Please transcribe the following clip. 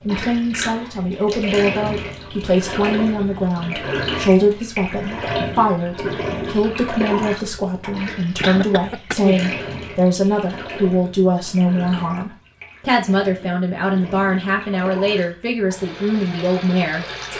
McLean sat on the open boulevard. He placed one knee on the ground, shouldered his weapon, fired, killed the commander of the squadron, and turned away, saying, "There's another who will do us no more harm." Cad's mother found him out in the barn half an hour later, vigorously grooming the old mare.